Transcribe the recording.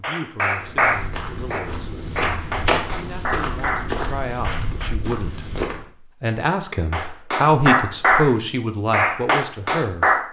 view from her sitting room with the Willows. She naturally wanted to cry out, but she wouldn't, and ask him how he could suppose she would like what was to her